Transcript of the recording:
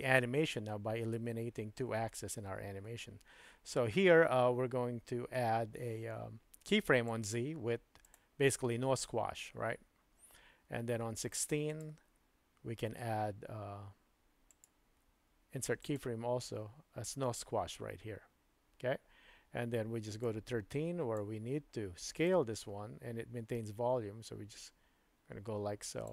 animation now by eliminating 2 axes in our animation. So here we're going to add a keyframe on Z with basically no squash, right? And then on 16 we can add insert keyframe also as no squash right here. Okay, and then we just go to 13 where we need to scale this one, and it maintains volume, so we just going to go like so.